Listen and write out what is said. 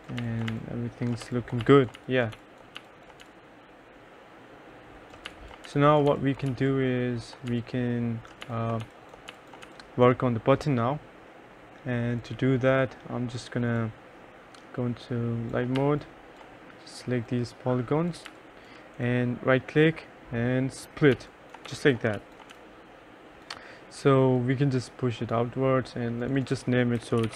and everything's looking good. Yeah. So now what we can do is we can work on the button now, and to do that I'm just gonna go into light mode, select these polygons and right click and split, just like that. So we can just push it outwards, and let me just name it so it's